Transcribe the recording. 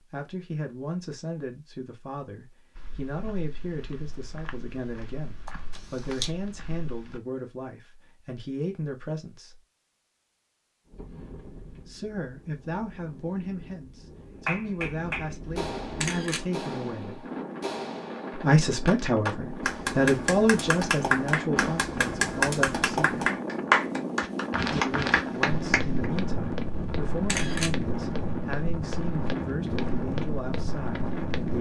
After he had once ascended to the Father, he not only appeared to his disciples again and again, but their hands handled the word of life, and he ate in their presence. Sir, if thou have borne him hence, tell me where thou hast laid him, and I will take him away. I suspect, however, that it followed just as the natural consequence of all that preceded. Whence, in the meantime, the former companions, having seen and conversed with the angel outside,